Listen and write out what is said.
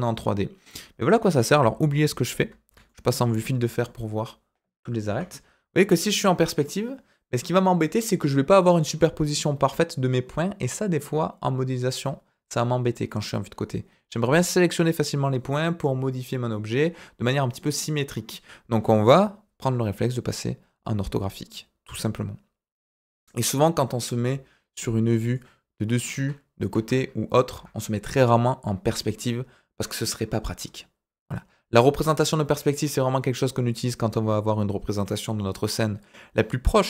en 3D. Mais voilà à quoi ça sert. Alors oubliez ce que je fais. Je passe en vue fil de fer pour voir. Je les arrête. Vous voyez que si je suis en perspective, mais ce qui va m'embêter, c'est que je ne vais pas avoir une superposition parfaite de mes points. Et ça, des fois, en modélisation, ça va m'embêter quand je suis en vue de côté. J'aimerais bien sélectionner facilement les points pour modifier mon objet de manière un petit peu symétrique. Donc on va prendre le réflexe de passer en orthographique, tout simplement. Et souvent, quand on se met sur une vue de dessus, de côté ou autre, on se met très rarement en perspective parce que ce ne serait pas pratique. Voilà. La représentation de perspective, c'est vraiment quelque chose qu'on utilise quand on va avoir une représentation de notre scène la plus proche